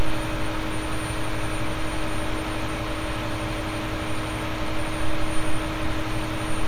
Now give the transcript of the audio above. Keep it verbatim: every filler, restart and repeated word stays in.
(no speech)